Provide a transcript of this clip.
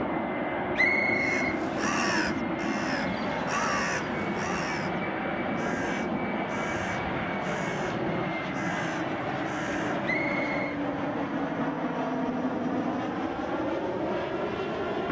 (no speech)